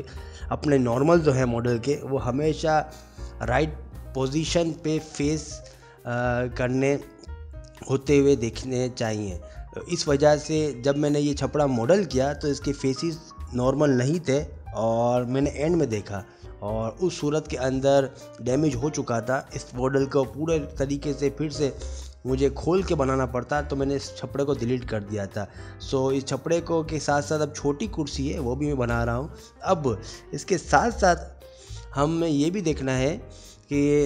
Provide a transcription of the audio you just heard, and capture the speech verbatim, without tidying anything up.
अपने नॉर्मल जो है मॉडल के, वो हमेशा राइट पोजीशन पे फेस करने होते हुए देखने चाहिए। इस वजह से जब मैंने ये छपड़ा मॉडल किया तो इसके फेसेस नॉर्मल नहीं थे और मैंने एंड में देखा और उस सूरत के अंदर डैमेज हो चुका था। इस मॉडल को पूरे तरीके से फिर से मुझे खोल के बनाना पड़ता, तो मैंने इस छपड़े को डिलीट कर दिया था। सो इस छपड़े को के साथ साथ अब छोटी कुर्सी है वो भी मैं बना रहा हूँ। अब इसके साथ साथ हमें ये भी देखना है कि